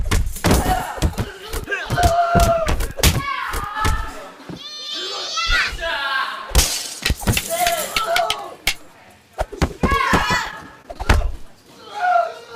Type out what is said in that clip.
(no speech)